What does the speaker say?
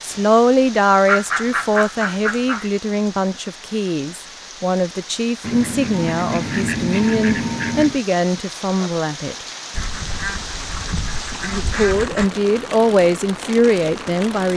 Slowly Darius drew forth a heavy, glittering bunch of keys, one of the chief insignia of his dominion, and began to fumble at it. He could and did always infuriate them by